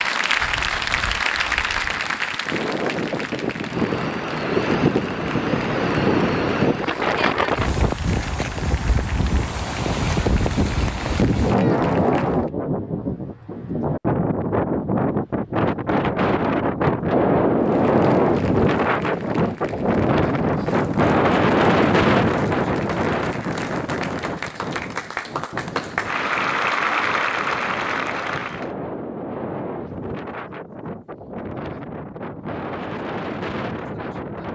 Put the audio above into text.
(no speech)